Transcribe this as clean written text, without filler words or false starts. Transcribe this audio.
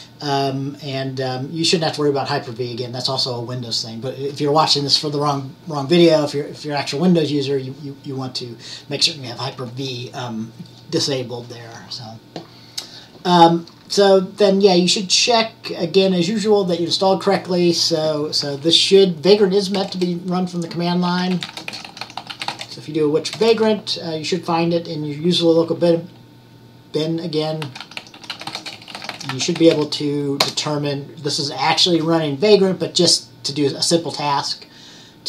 You shouldn't have to worry about Hyper-V. Again, that's also a Windows thing. But if you're watching this for the wrong video, if you're an actual Windows user, you want to make certain you have Hyper-V disabled there. So then, yeah, you should check, again, as usual, that you installed correctly. So this Vagrant is meant to be run from the command line. So if you do a which Vagrant, you should find it in your usual local bin again. You should be able to determine this is actually running Vagrant, but just to do a simple task,